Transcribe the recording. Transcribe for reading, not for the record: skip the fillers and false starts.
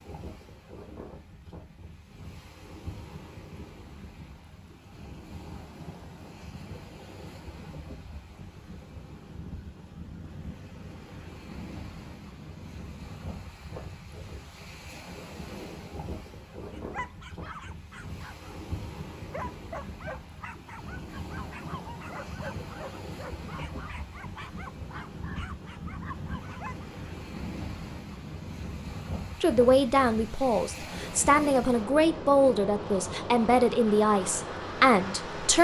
On the way down we paused, standing upon a great boulder that was embedded in the ice, and